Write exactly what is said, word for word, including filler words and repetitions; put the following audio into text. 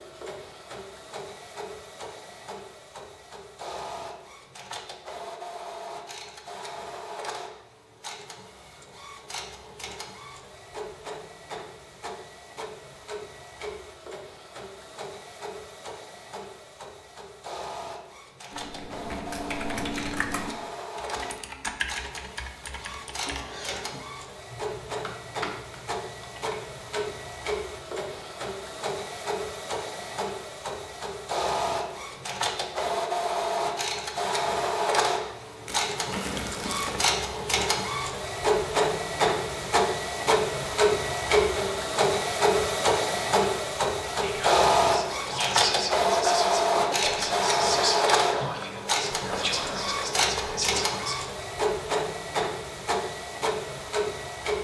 (no speech)